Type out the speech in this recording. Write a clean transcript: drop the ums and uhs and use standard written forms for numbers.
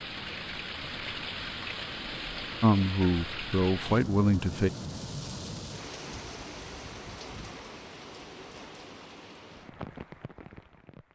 Who, though quite willing to face